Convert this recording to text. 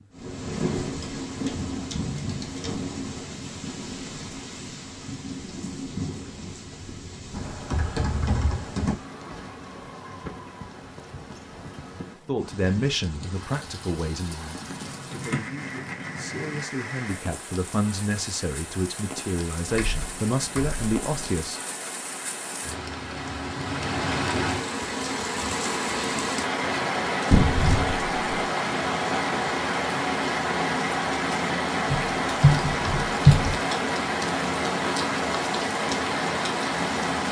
Thought to their mission and the practical ways in life, seriously handicapped for the funds necessary to its materialization, the muscular and the osseous.